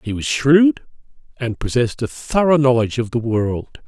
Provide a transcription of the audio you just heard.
He was shrewd and possessed a thorough knowledge of the world.